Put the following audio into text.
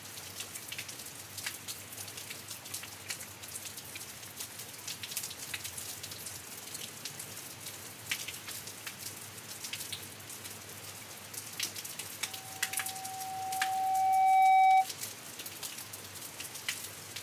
(no speech)